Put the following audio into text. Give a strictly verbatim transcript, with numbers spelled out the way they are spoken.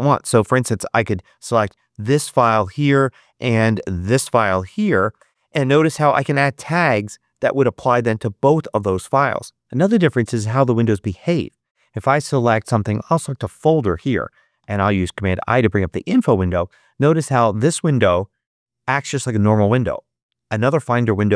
want. So for instance, I could select this file here and this file here, and notice how I can add tags that would apply then to both of those files. Another difference is how the windows behave. If I select something, I'll select a folder here, and I'll use Command I to bring up the info window. Notice how this window acts just like a normal window. Another Finder window